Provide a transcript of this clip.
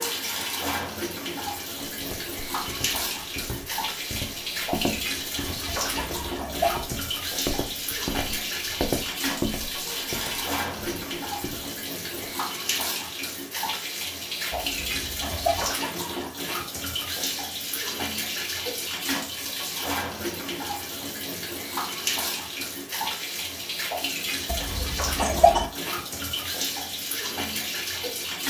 (no speech)